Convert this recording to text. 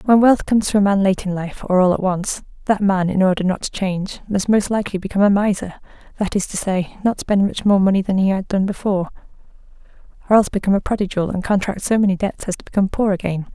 When wealth comes to a man late in life, or all at once, that man, in order not to change, must most likely become a miser, that is to say, not spend much more money than he had done before, or else become a prodigal and contract so many debts as to become poor again.